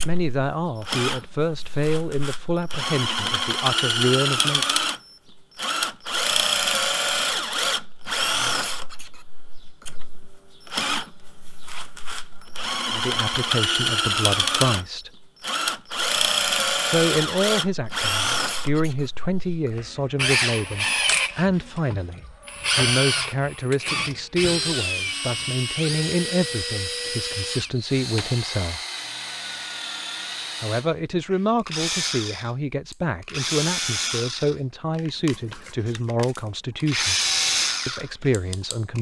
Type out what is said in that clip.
Many there are who at first fail in the full apprehension of the utter ruin of nature. The application of the blood of Christ. So in all his actions, during his 20 years sojourn with Laban, and finally, he most characteristically steals away, thus maintaining in everything his consistency with himself. However, it is remarkable to see how he gets back into an atmosphere so entirely suited to his moral constitution, with experience and